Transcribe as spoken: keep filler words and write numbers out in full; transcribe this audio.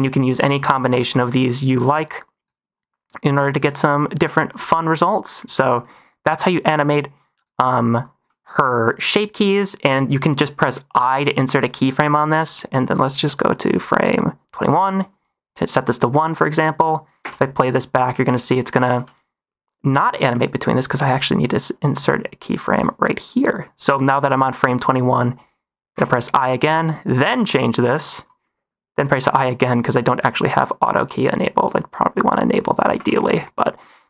You can use any combination of these you like in order to get some different fun results. So that's how you animate um, her shape keys, and you can just press I to insert a keyframe on this, and then let's just go to frame twenty-one to set this to one, for example. If I play this back, you're going to see it's going to not animate between this because I actually need to insert a keyframe right here. So now that I'm on frame twenty-one, I'm going to press I again, then change this, then press I again because I don't actually have auto key enabled. I'd probably want to enable that ideally, but